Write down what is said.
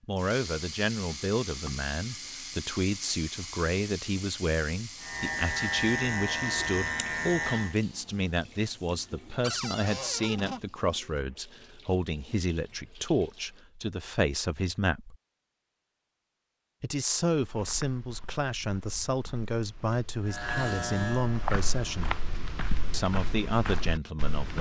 Moreover, the general build of the man, the tweed suit of grey that he was wearing, the attitude in which he stood, all convinced me that this was the person I had seen at the crossroads, holding his electric torch to the face of his map. It is so, for cymbals clash and the Sultan goes by to his palace in long procession. Some of the other gentlemen of the